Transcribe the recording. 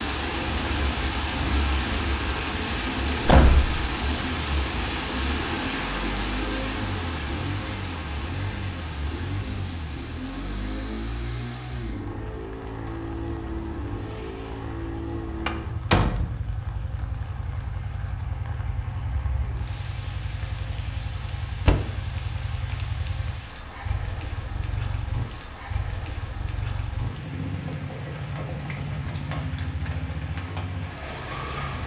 (no speech)